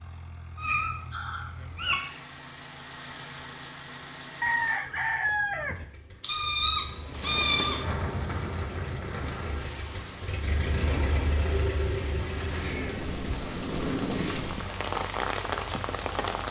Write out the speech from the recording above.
(no speech)